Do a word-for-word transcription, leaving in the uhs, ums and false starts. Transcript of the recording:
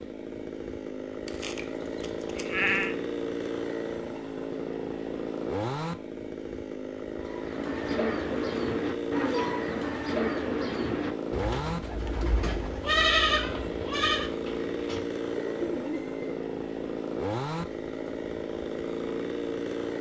(no speech)